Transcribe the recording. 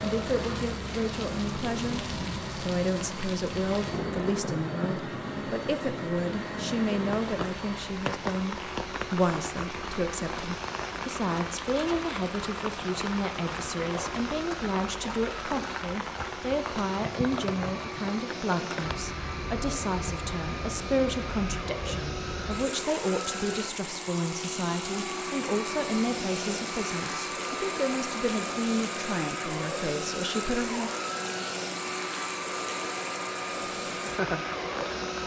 And if it will give Rachel any pleasure, though I don't suppose it will, the least in the world, but if it would, she may know that I think she has done wisely to accept him." Besides, being in the habit of refuting their adversaries, and being obliged to do it promptly, they acquire in general a kind of bluntness, a decisive turn, a spirit of contradiction, of which they ought to be distrustful in society, and also in their places of business. I think there must have been a gleam of triumph in her face as she put her hand